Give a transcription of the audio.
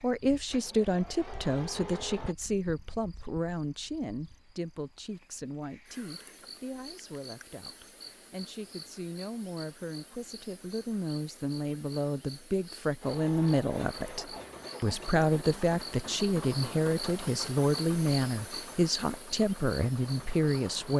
Or if she stood on tiptoe so that she could see her plump, round chin, dimpled cheeks, and white teeth, the eyes were left out, and she could see no more of her inquisitive little nose than lay below the big freckle in the middle of it. He was proud of the fact that she had inherited his lordly manner, his hot temper and imperious way.